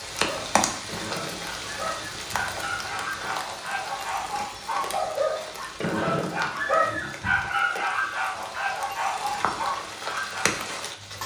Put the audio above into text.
(no speech)